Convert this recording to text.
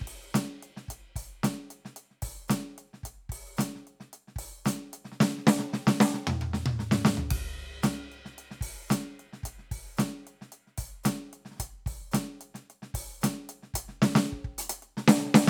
(no speech)